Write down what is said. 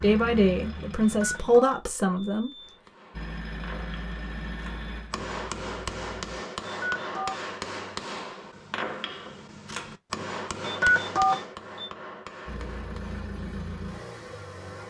Day by day, the princess pulled up some of them.